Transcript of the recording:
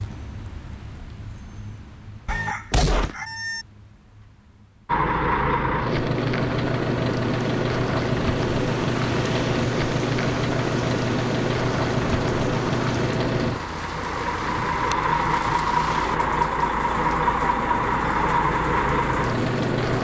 (no speech)